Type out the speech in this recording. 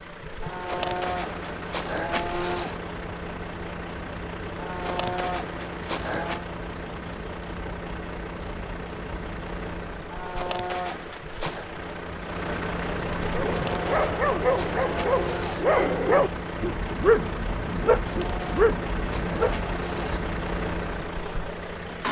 (no speech)